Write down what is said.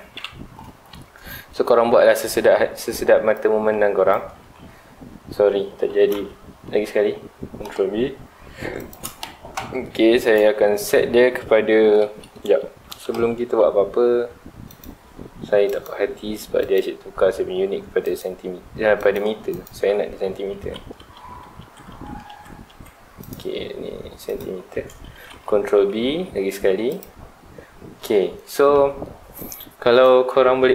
So korang buatlah sesedap mata memandang korang. Sorry, tak jadi. Lagi sekali, Ctrl B. Okay, saya akan set dia kepada, sekejap, sebelum kita buat apa-apa, saya tak puas hati sebab dia asyik tukar saya punya unit kepada sentimeter, pada meter. Saya nak di sentimeter. Okay, ni sentimeter. Ctrl B lagi sekali. Okay, so kalau korang boleh